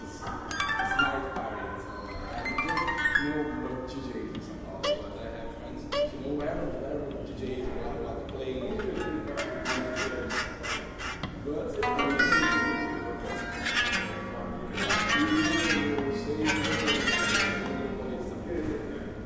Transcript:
(no speech)